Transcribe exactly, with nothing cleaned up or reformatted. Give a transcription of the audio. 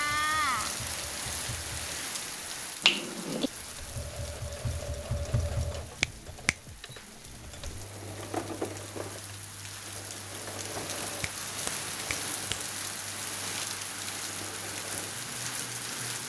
(no speech)